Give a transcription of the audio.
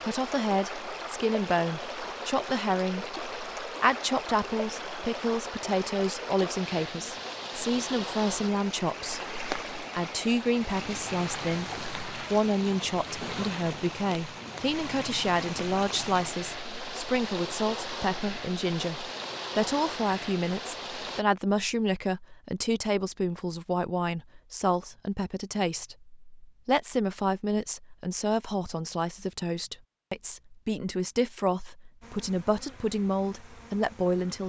Cut off the head, skin and bone. Chop the herring. Add chopped apples, pickles, potatoes, olives and capers. Season and fry some lamb chops. Add 2 green peppers sliced thin, 1 onion chopped and a herb bouquet. Clean and cut a shad into large slices. Sprinkle with salt, pepper and ginger. Let all fry a few minutes, then add the mushroom liquor and 2 tablespoonfuls of white wine, salt and pepper to taste. Let simmer 5 minutes and serve hot on slices of toast. Beaten to a stiff froth, put in a buttered pudding mould and let boil until